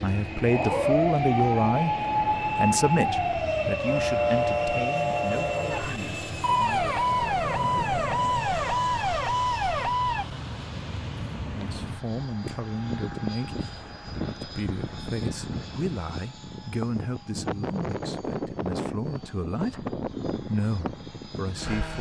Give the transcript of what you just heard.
I have played the fool under your eye, and submit that you should entertain no complaint. Form and covering go to make at the beauty of the face. Will I go and help this long-expected Miss Flora to alight? No, for I see